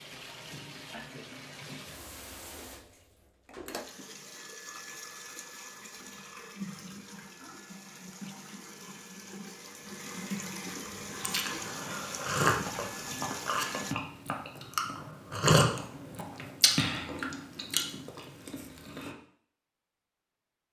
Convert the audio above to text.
(no speech)